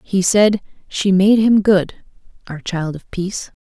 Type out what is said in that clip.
He said, "She made him good," our child of peace.